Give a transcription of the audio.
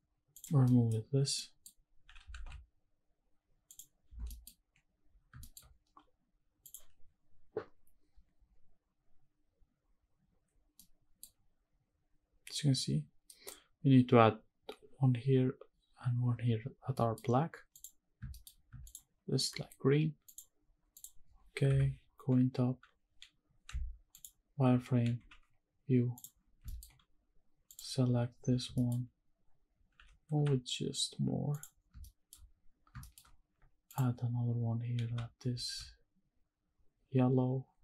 remove this. As you can see, we need to add one here and one here that are black. This like green. Okay, go in top, wireframe, view, select this one, move it just more, add another one here that is yellow,